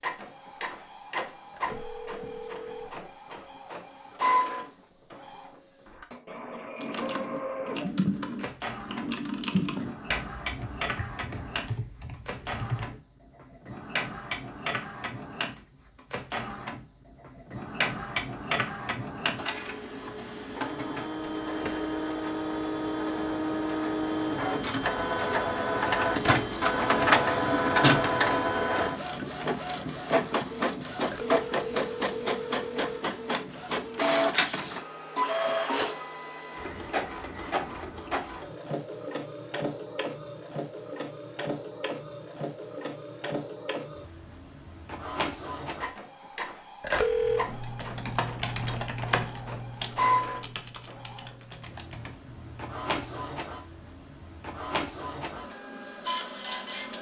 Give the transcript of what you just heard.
(no speech)